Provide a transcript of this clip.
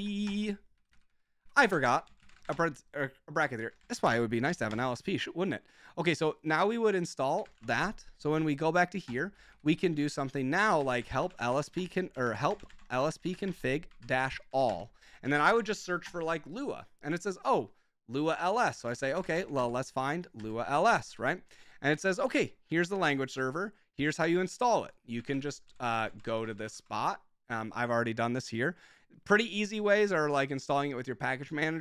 I forgot a bracket there. That's why it would be nice to have an LSP, wouldn't it? Okay, so now we would install that. So when we go back to here, we can do something now like help LSP config -all. And then I would just search for like Lua, and it says, oh, Lua LS. So I say, okay, well, let's find Lua LS, right? And it says, okay, here's the language server. Here's how you install it. You can just go to this spot. I've already done this here. Pretty easy ways are like installing it with your package manager.